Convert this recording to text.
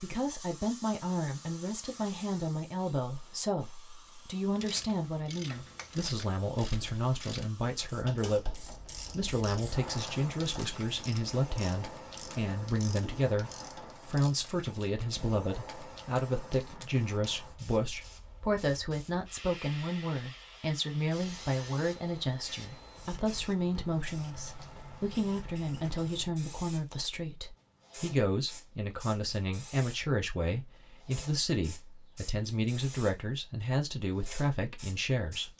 Because I bent my arm and rested my hand on my elbow. So, do you understand what I mean? Mrs. Lamel opens her nostrils and bites her underlip. Mr. Lamel takes his gingerous whiskers in his left hand, and, bringing them together, frowns furtively at his beloved. Out of a thick, gingerous bush, Porthos, who had not spoken one word, answered merely by a word and a gesture. Athos remained motionless, looking after him until he turned the corner of the street. He goes, in a condescending, amateurish way, into the city, attends meetings of directors, and has to do with traffic in shares.